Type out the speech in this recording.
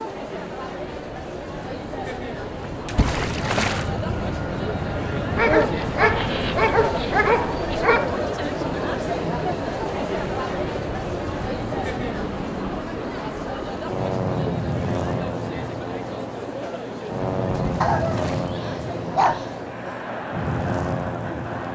(no speech)